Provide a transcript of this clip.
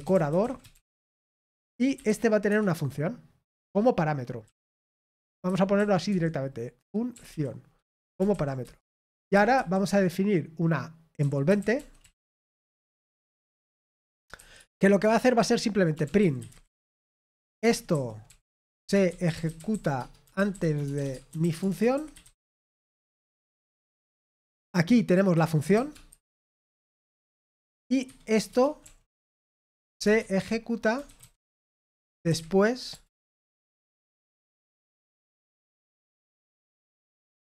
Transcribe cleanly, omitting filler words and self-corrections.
decorador. Y este va a tener una función como parámetro. Vamos a ponerlo así directamente. Función como parámetro. Y ahora vamos a definir una envolvente que lo que va a hacer va a ser simplemente print. Esto se ejecuta antes de mi función. Aquí tenemos la función. Y esto se ejecuta después